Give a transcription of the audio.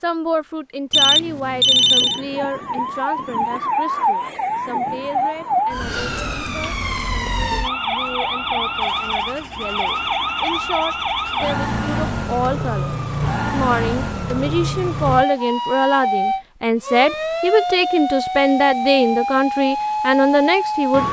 Some bore fruit entirely white and some clear and transparent as crystal, some pale red and others deeper, some green, blue and purple and others yellow. In short, there was fruit of all colors. That morning, the magician called again for Aladdin and said he would take him to spend that day in the country and on the next he would